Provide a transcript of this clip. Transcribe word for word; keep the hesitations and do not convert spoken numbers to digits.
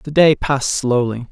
The day passed slowly.